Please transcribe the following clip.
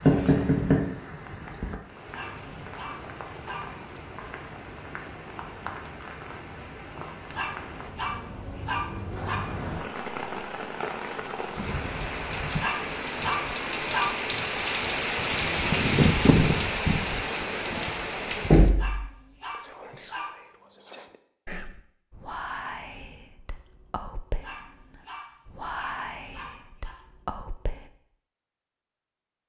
Wide open.